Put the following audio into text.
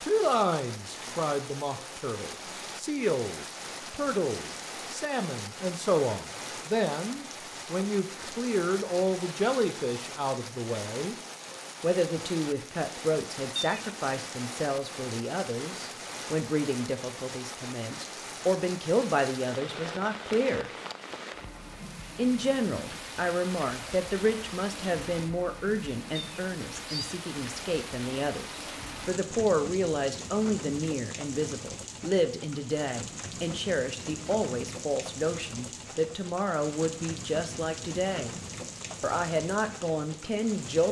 "Tree lines!" cried the Mock Turtle. "Seals, turtles, salmon, and so on. Then, when you've cleared all the jellyfish out of the way..." Whether the two with cut throats had sacrificed themselves for the others when breathing difficulties commenced, or been killed by the others, was not clear. In general, I remarked that the rich must have been more urgent and earnest in seeking escape than the others, for the poor realized only the near and visible, lived in today, and cherished the always false notion that tomorrow would be just like today. For I had not gone 10 jolts